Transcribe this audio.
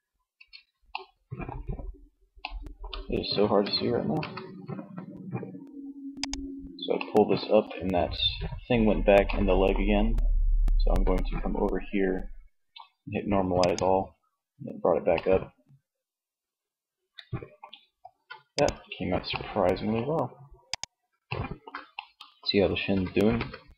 It is so hard to see right now. So I pull this up and that thing went back in the leg again. So I'm going to come over here and hit normalize all, and then brought it back up. That came out surprisingly well. See how the shin's doing?